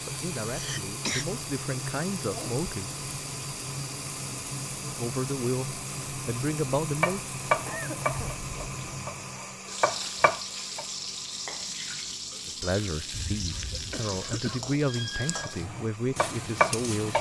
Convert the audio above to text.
but indirectly the most different kinds of motives over the will and bring about the most pleasure cease, and the degree of intensity with which it is so willed